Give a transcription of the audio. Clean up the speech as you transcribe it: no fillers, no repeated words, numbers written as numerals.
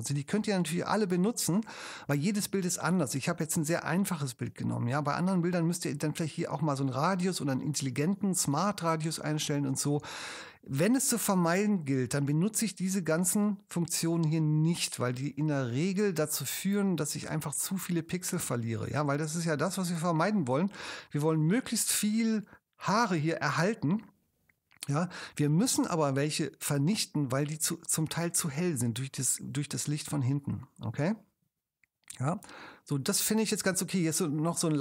Also die könnt ihr natürlich alle benutzen, weil jedes Bild ist anders. Ich habe jetzt ein sehr einfaches Bild genommen. Ja, bei anderen Bildern müsst ihr dann vielleicht hier auch mal so einen Radius oder einen intelligenten Smart-Radius einstellen und so. Wenn es zu vermeiden gilt, dann benutze ich diese ganzen Funktionen hier nicht, weil die in der Regel dazu führen, dass ich einfach zu viele Pixel verliere. Ja, weil das ist ja das, was wir vermeiden wollen. Wir wollen möglichst viel Haare hier erhalten. Ja, wir müssen aber welche vernichten, weil die zum Teil zu hell sind durch das Licht von hinten. Okay? Ja, so das finde ich jetzt ganz okay. Jetzt noch so ein